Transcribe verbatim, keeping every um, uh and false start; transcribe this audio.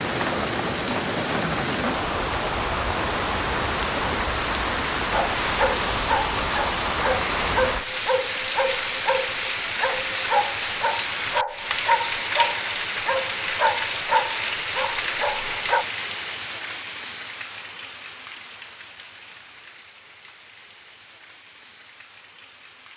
(no speech)